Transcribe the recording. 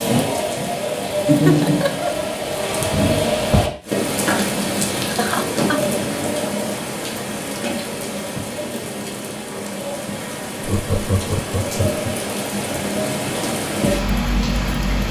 (no speech)